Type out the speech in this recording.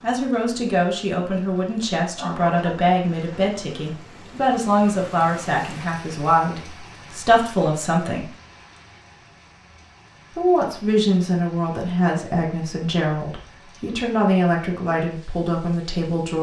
As we rose to go, she opened her wooden chest and brought out a bag made of bed ticking, about as long as a flour sack and half as wide, stuffed full of something. Who wants visions in a world that has Agnes and Gerald? He turned on the electric light and pulled open the table drawer.